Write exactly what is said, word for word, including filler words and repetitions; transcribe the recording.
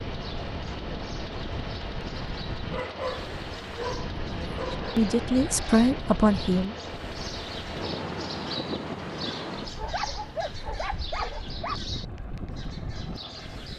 Immediately spread upon him.